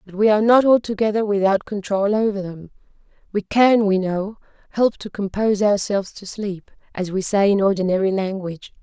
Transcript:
but we are not altogether without control over them. We can, we know, help to compose ourselves to sleep, as we say in ordinary language.